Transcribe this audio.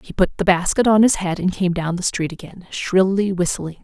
He put the basket on his head and came down the street again, shrilly whistling.